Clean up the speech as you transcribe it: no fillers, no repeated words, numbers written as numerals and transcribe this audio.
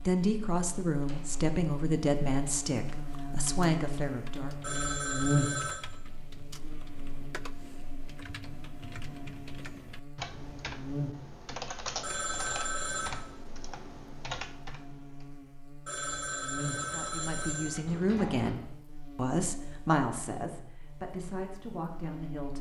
Dundee crossed the room, stepping over the dead man's stick, a swank affair of dark. Thought you might be using the room again. Miles says, but decides to walk down the hill to